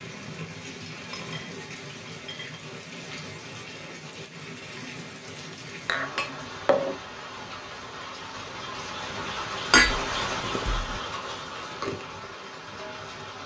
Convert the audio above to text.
(no speech)